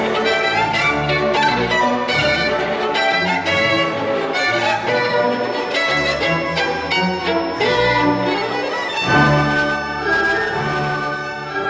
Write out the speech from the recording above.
(no speech)